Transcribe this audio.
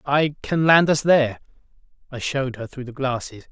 I can land us there." I showed her through the glasses.